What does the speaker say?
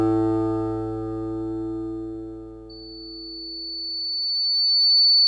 (no speech)